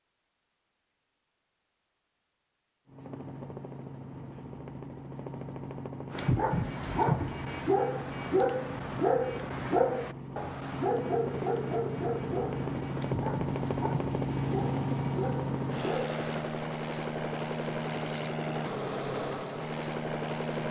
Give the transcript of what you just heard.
(no speech)